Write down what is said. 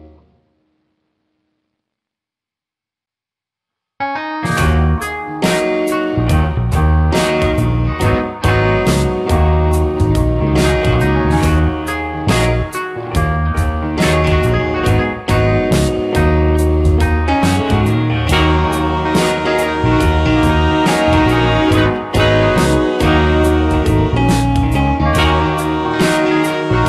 (no speech)